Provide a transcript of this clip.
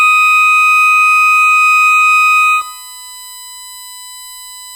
(no speech)